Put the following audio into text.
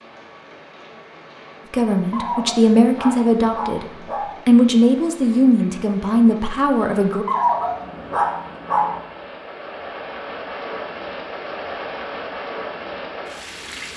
government which the Americans have adopted, and which enables the Union to combine the power of a